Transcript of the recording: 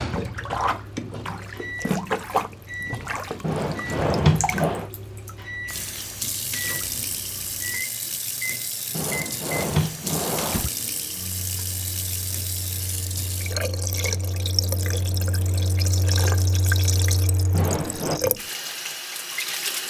(no speech)